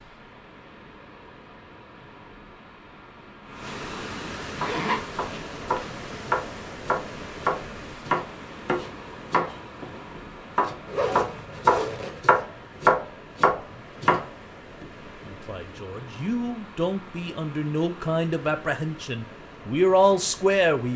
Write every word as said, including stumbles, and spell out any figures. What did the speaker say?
replied George. "You don't be under no kind of apprehension. We're all square, we